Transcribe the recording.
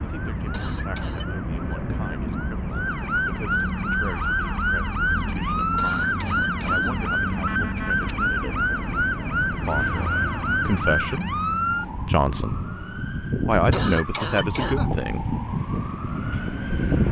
I think they're given the sacrament only of one kind is criminal, because it is contrary to the express institution of crime, and I wonder how the council of Trent admitted it. Boswell. Confession? Johnson. Why, I don't know but that is a good thing.